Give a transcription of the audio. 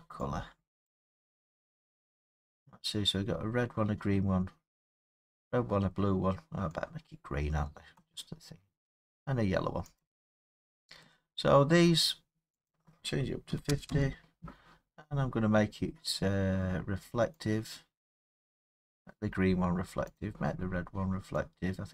colour. Let's see, so we've got a red one, a green one, red one, a blue one. I better make it green, aren't they? Just a thing. And a yellow one. So these, change it up to 50, and I'm going to make it reflective. Make the green one reflective, make the red one reflective. I think